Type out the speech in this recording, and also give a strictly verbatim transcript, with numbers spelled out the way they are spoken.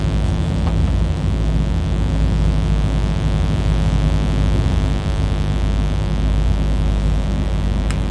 (no speech)